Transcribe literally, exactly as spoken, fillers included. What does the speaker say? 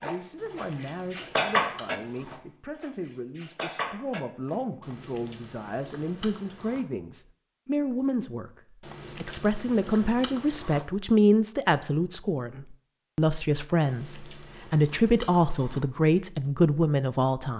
And instead of my marriage satisfying me, it presently released a storm of long-controlled desires and imprisoned cravings. Mere woman's work, expressing the comparative respect which means the absolute scorn. Illustrious friends, and attribute also to the great and good women of all time.